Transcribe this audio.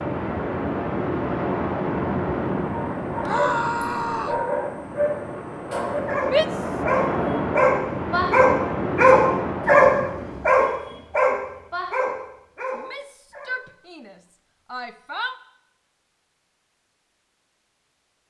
I found